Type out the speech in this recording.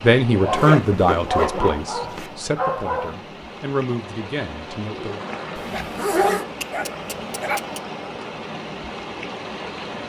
Then he returned the dial to its place, set the pointer, and removed it again to note the